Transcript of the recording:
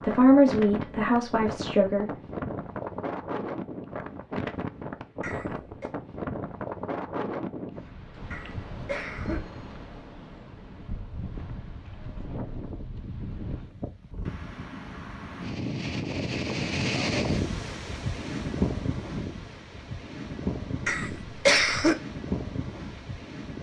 The farmer's wheat, the housewife's sugar.